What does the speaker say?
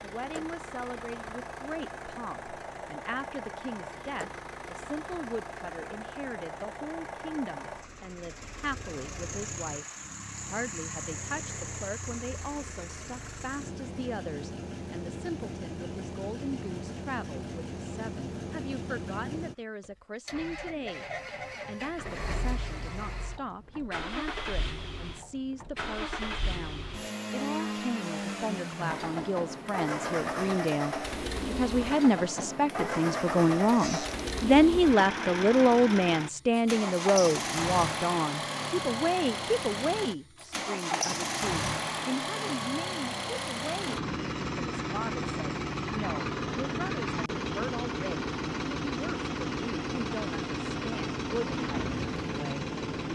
The wedding was celebrated with great pomp, and after the king's death, the simple woodcutter inherited the whole kingdom and lived happily with his wife. Hardly had they touched the clerk when they also stuck fast as the others, and the simpleton with his golden goose traveled with the 7. Have you forgotten that there is a christening today? And as the procession did not stop, he ran after it and seized the parsons down. It all came like a thunderclap on Gil's friends here at Greendale, because we had never suspected things were going wrong. Then he left the little old man standing in the road and walked on. "Keep away! Keep away!" screamed the other 2. "In heaven's name, keep away!" But his father said, "No, your brothers have been hurt already. It will be worse for you who don't understand woodcutting anyway."